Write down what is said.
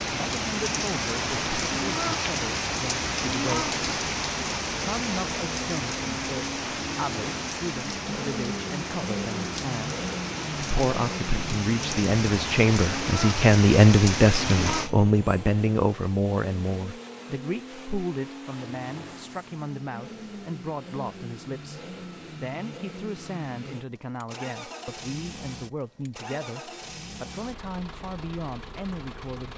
Underhanded soldier is typically trouble when difficult. Some knock extends into others, even to the ditch and cover them with sand. The poor occupant can reach the end of his chamber, as he can the end of his destiny, only by bending over more and more. The Greek pulled it from the man, struck him on the mouth, and brought blood to his lips. Then he threw sand into the canal again. Both we and the world meet together, but from a time far beyond any recorded